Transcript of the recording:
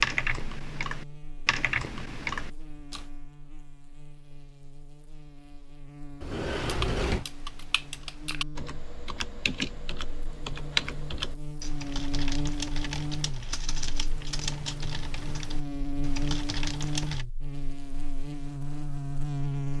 (no speech)